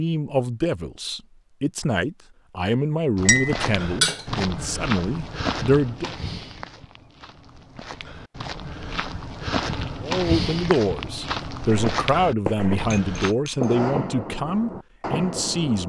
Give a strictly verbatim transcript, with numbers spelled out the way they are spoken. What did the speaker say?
team of devils. It's night. I am in my room with a candle, and suddenly they're dead. All open the doors. There's a crowd of them behind the doors, and they want to come and seize